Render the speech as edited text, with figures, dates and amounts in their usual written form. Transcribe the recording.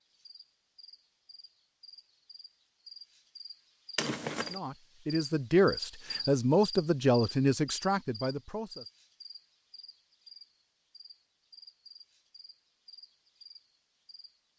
Not, it is the dearest, as most of the gelatin is extracted by the process.